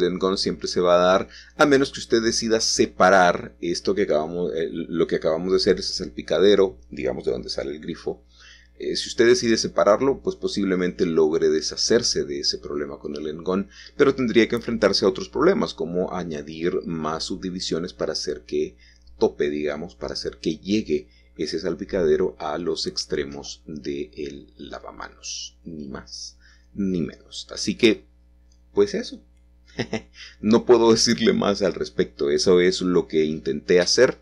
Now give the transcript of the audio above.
Gun siempre se va a dar, a menos que usted decida separar esto que lo que acabamos de hacer, ese salpicadero, digamos de donde sale el grifo. Si usted decide separarlo, pues posiblemente logre deshacerse de ese problema con el N-Gun, pero tendría que enfrentarse a otros problemas, como añadir más subdivisiones para hacer que tope, digamos, para hacer que llegue ese salpicadero a los extremos del lavamanos. Ni más ni menos. Así que, pues eso. No puedo decirle más al respecto. Eso es lo que intenté hacer.